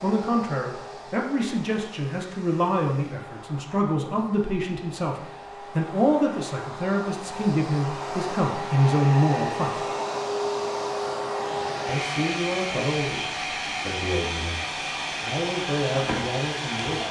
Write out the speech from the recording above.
On the contrary, every suggestion has to rely on the efforts and struggles of the patient himself, and all that the psychotherapists can give him is help in his own moral fight. I see you are troubled, said the old man. I will go out together and look